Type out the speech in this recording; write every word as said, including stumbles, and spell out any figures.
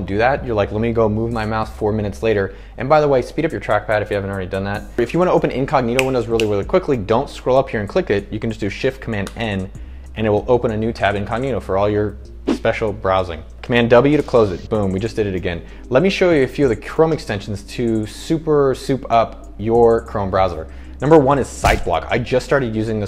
do that. You're like, let me go move my mouse four minutes later. And by the way, speed up your trackpad if you haven't already done that. If you want to open incognito windows really, really quickly, don't scroll up here and click it. You can just do Shift Command N and it will open a new tab incognito for all your special browsing. Command W to close it. Boom, we just did it again. Let me show you a few of the Chrome extensions to super soup up your Chrome browser. Number one is Siteblock. I just started using this